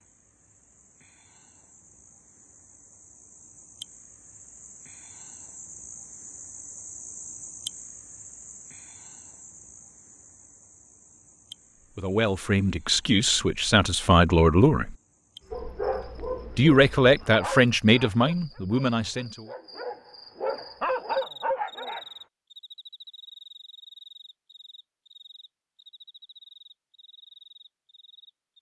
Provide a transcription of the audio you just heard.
with a well-framed excuse which satisfied Lord Loring. Do you recollect that French maid of mine, the woman I sent away?